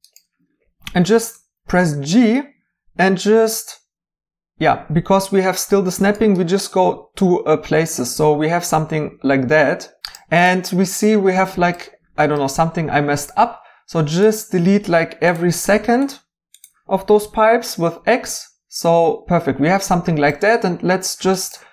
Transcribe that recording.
and just press G and just, yeah, because we have still the snapping, we just go to places. So we have something like that. And we see we have like, I don't know, something I messed up. So just delete like every second of those pipes with X. So perfect. We have something like that. And let's just